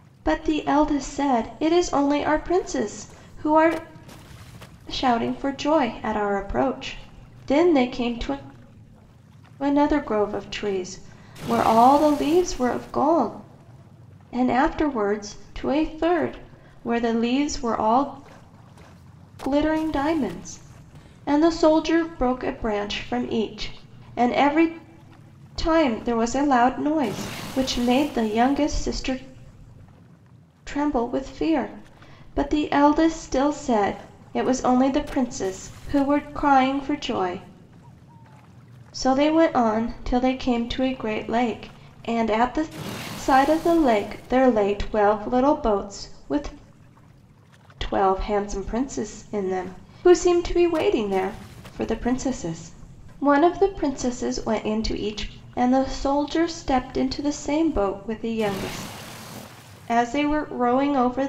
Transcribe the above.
But the eldest said, "It is only our princes, who are shouting for joy at our approach." Then they came to another grove of trees, where all the leaves were of gold, and afterwards to a third, where the leaves were all glittering diamonds. And the soldier broke a branch from each, and every time there was a loud noise, which made the youngest sister tremble with fear. But the eldest still said it was only the princes, who were crying for joy. So they went on till they came to a great lake, and at the side of the lake there lay 12 little boats with 12 handsome princes in them, who seemed to be waiting there for the princesses. One of the princesses went into each, and the soldier stepped into the same boat with the youngest. As they were rowing over